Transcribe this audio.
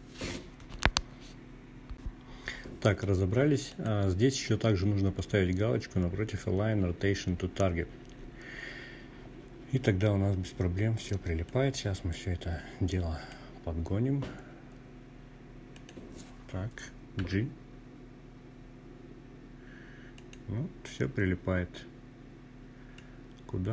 Так, разобрались. Здесь еще также нужно поставить галочку напротив Align Rotation to Target. И тогда у нас без проблем все прилипает. Сейчас мы все это дело подгоним. Так, G. Вот, все прилипает.